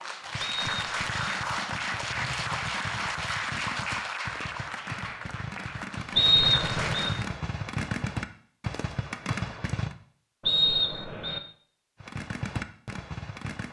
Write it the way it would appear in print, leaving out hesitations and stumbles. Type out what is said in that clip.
(no speech)